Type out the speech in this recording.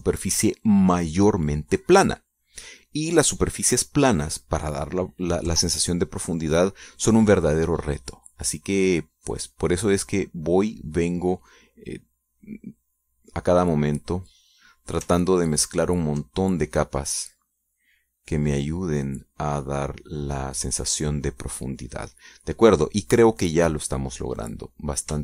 superficie mayormente plana. Y las superficies planas, para dar la sensación de profundidad, son un verdadero reto. Así que, pues, por eso es que vengo a cada momento tratando de mezclar un montón de capas que me ayuden a dar la sensación de profundidad. ¿De acuerdo? Y creo que ya lo estamos logrando bastante.